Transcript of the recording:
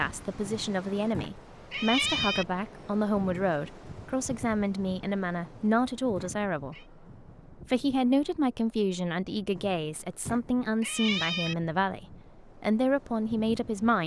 the position of the enemy. Master Huckerback, on the homeward road, cross-examined me in a manner not at all desirable. For he had noted my confusion and eager gaze at something unseen by him in the valley, and thereupon he made up his mind